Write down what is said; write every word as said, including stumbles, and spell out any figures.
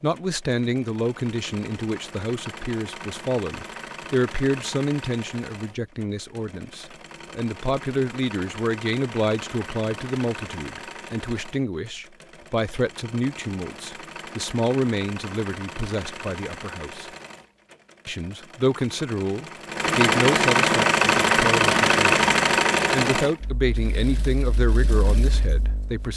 Notwithstanding the low condition into which the House of Peers was fallen, there appeared some intention of rejecting this ordinance, and the popular leaders were again obliged to apply to the multitude, and to extinguish, by threats of new tumults, the small remains of liberty possessed by the upper house. Though considerable, gave no satisfaction to the Parliament, and without abating anything of their rigour on this head, they proceeded